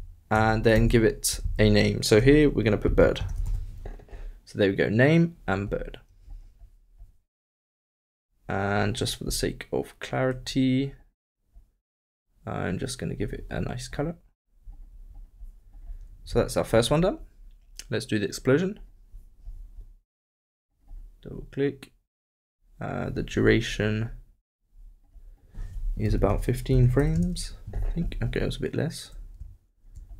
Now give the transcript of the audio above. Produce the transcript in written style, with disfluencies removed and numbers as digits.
and then give it a name. So here we're going to put bird. So there we go, name and bird. And just for the sake of clarity, I'm just going to give it a nice color. So that's our first one done. Let's do the explosion. Double click. The duration is about 15 frames, I think. Okay, it was a bit less.